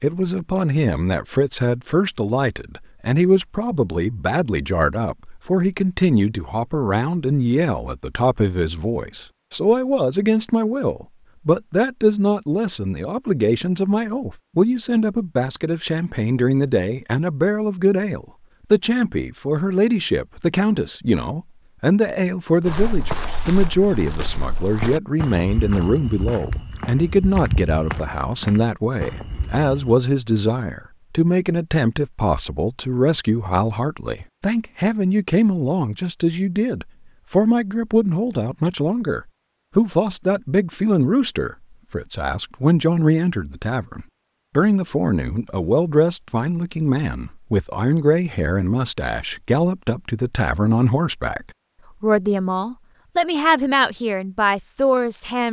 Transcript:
It was upon him that Fritz had first alighted, and he was probably badly jarred up, for he continued to hop around and yell at the top of his voice. "So I was against my will. But that does not lessen the obligations of my oath. Will you send up a basket of champagne during the day and a barrel of good ale? The champy for her ladyship, the countess, you know, and the ale for the villagers." The majority of the smugglers yet remained in the room below, and he could not get out of the house in that way, as was his desire, to make an attempt, if possible, to rescue Hal Hartley. "Thank heaven you came along just as you did, for my grip wouldn't hold out much longer." "Who lost that big feelin' rooster?" Fritz asked when John re-entered the tavern. During the forenoon, a well-dressed, fine-looking man, with iron-gray hair and mustache, galloped up to the tavern on horseback. "Roared the Amal. Let me have him out here, and by Thor's ham